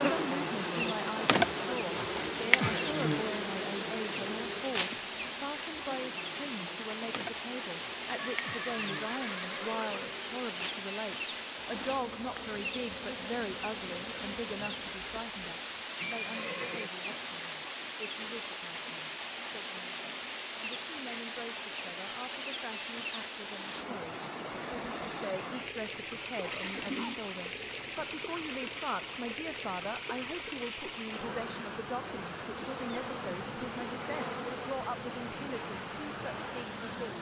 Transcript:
Recently, I saw a boy my own age on all fours, fastened by a string to a leg of the table, at which the dame was ironing, while, horrible to relate, a dog not very big but very ugly, and big enough to be frightened at, lay under the table watching him. This you wish it might end, said the maiden, and the two men embraced each other after the fashion of actors on the stage, that is to say, each rested his head on the other's shoulder. "But before you leave France, my dear father, I hope you will put me in possession of the documents which will be necessary to prove my descent, to draw up with impunity two such deeds as this."